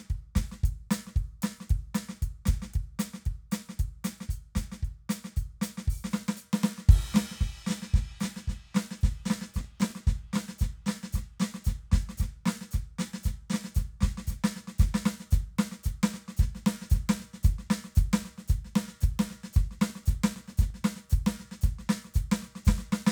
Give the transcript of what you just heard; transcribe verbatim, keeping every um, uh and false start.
(no speech)